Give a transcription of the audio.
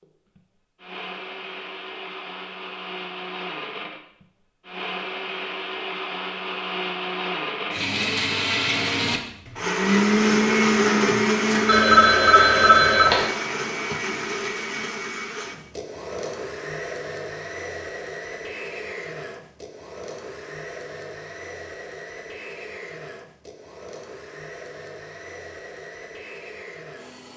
(no speech)